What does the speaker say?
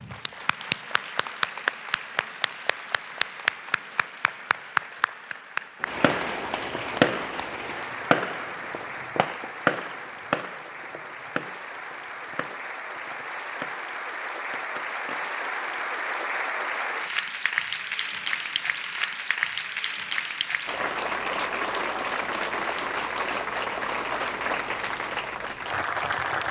(no speech)